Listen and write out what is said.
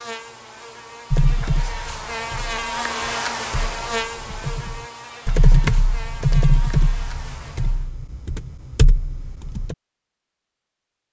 (no speech)